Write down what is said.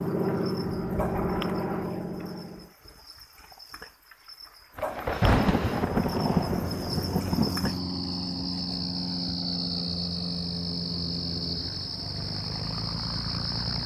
(no speech)